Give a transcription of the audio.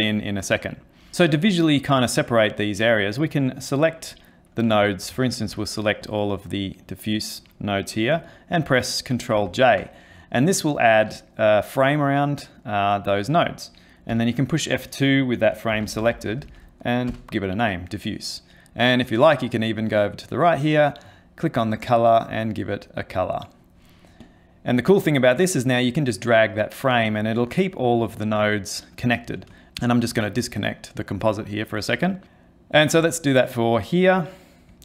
in a second. So to visually kind of separate these areas, we can select the nodes. For instance, we'll select all of the diffuse nodes here and press Ctrl-J. And this will add a frame around those nodes. And then you can push F2 with that frame selected and give it a name, diffuse. And if you like, you can even go over to the right here, click on the color and give it a color. And the cool thing about this is now you can just drag that frame and it'll keep all of the nodes connected. And I'm just going to disconnect the composite here for a second. And so let's do that for here.